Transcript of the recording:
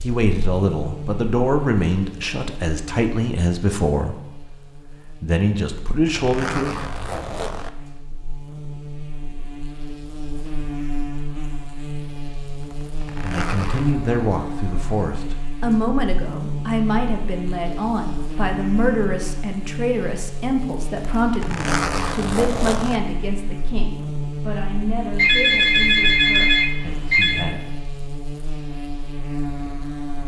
He waited a little, but the door remained shut as tightly as before. Then he just put his shoulder to it. And they continued their walk through the forest. A moment ago, I might have been led on by the murderous and traitorous impulse that prompted me to lift my hand against the king, but I never did have injured her. And he had.